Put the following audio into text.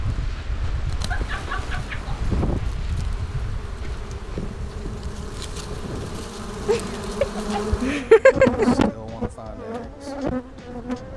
Still want to find eggs.